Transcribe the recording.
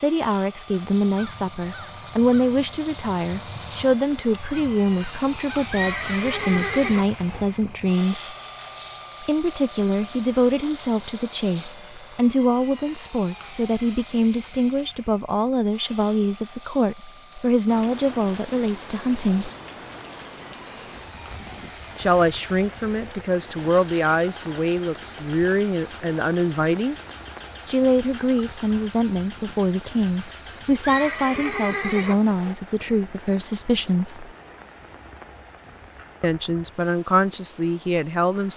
Lady Aurex gave them a nice supper, and when they wished to retire, showed them to a pretty room with comfortable beds, and wished them a good night and pleasant dreams. In particular, he devoted himself to the chase, and to all woodland sports, so that he became distinguished above all other chevaliers of the court for his knowledge of all that relates to hunting. Shall I shrink from it because to worldly eyes the way looks dreary and uninviting? She laid her griefs and resentments before the king, who satisfied himself with his own eyes of the truth of her suspicions. But unconsciously he had held himself